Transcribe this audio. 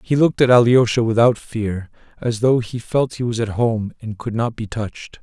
He looked at Alyosha without fear, as though he felt he was at home and could not be touched.